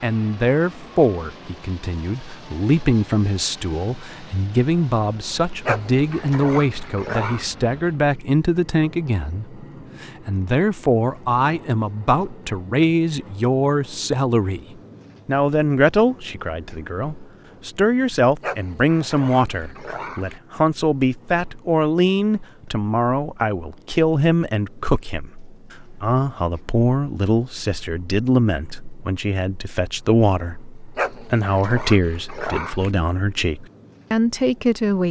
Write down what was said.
And therefore, he continued, leaping from his stool and giving Bob such a dig in the waistcoat that he staggered back into the tank again, and therefore I am about to raise your salary. Now then, Gretel, she cried to the girl, stir yourself and bring some water. Let Hansel be fat or lean, tomorrow I will kill him and cook him. Ah, how the poor little sister did lament when she had to fetch the water, and how her tears did flow down her cheek. And take it away.